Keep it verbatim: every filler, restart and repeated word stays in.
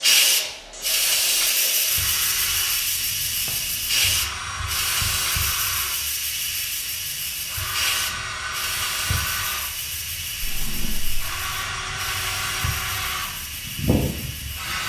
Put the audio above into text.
(no speech)